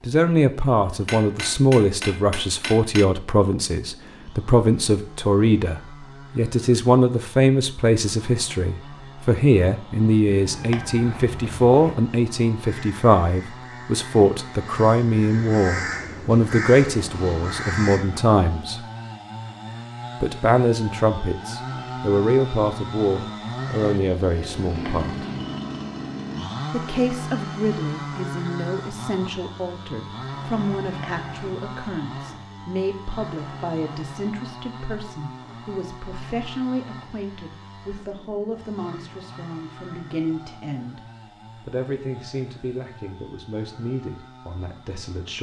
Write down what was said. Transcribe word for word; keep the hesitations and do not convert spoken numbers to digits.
It is only a part of one of the smallest of Russia's forty-odd provinces, the province of Taurida. Yet it is one of the famous places of history, for here, in the years eighteen fifty-four and eighteen fifty-five, was fought the Crimean War, one of the greatest wars of modern times. But banners and trumpets, though a real part of war, are only a very small part. The case of Ridley is in no essential altered from one of actual occurrence, made public by a disinterested person who was professionally acquainted with the whole of the monstrous wrong from beginning to end. But everything seemed to be lacking that was most needed on that desolate shore.